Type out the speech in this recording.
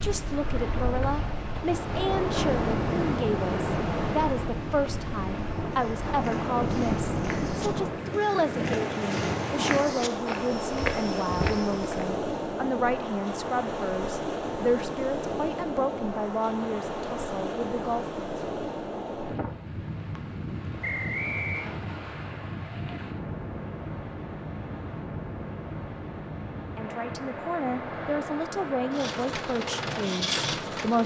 Just look at it, Marilla. Miss Anne Shirley, Green Gables. That is the first time I was ever called Miss. Such a thrill as it gave me! The shore roads were woodsy and wild and lonesome. On the right hand scrub firs, their spirits quite unbroken by long years of tussle with the golf course. And right in the corner there is a little ring of white birch trees, the most